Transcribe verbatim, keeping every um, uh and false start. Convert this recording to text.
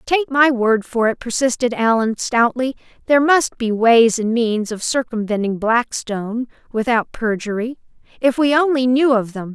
"Take my word for it," persisted Alan stoutly. "There must be ways and means of circumventing Blackstone without perjury. If we only knew of them,